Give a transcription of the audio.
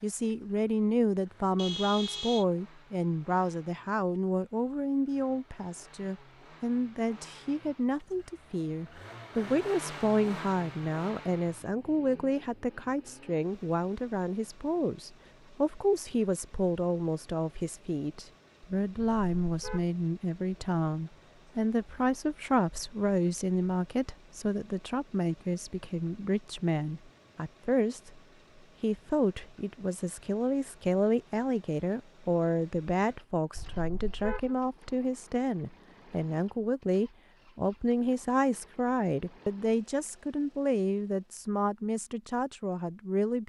You see, Reddy knew that Farmer Brown's boy and Bowser the Hound were over in the old pasture, and that he had nothing to fear. The wind was blowing hard now, and as Uncle Wiggily had the kite string wound around his paws, of course he was pulled almost off his feet. Red lime was made in every town, and the price of traps rose in the market, so that the trap makers became rich men. At first, he thought it was a scaly alligator or the bad fox trying to jerk him off to his den, and Uncle Wiggily, opening his eyes, cried. But they just couldn't believe that smart Mr. Totoro had really